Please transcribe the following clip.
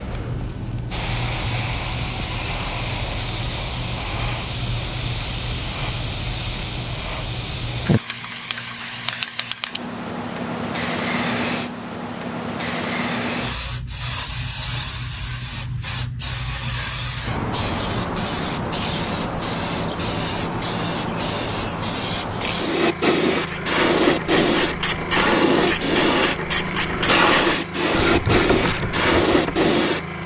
(no speech)